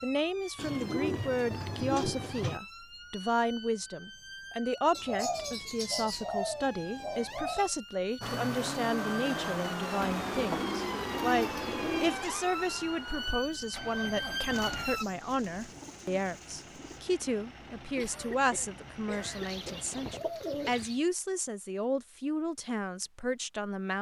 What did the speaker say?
The name is from the Greek word theosophia, divine wisdom, and the object of theosophical study is professedly to understand the nature of divine things. Why, if the service you would propose is one that cannot hurt my honor, the arts. Kitu appears to us of the commercial 19th century as useless as the old feudal towns perched on the mountain